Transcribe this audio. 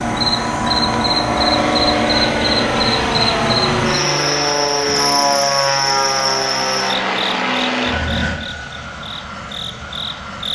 (no speech)